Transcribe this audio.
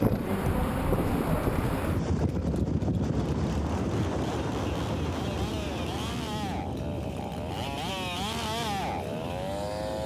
(no speech)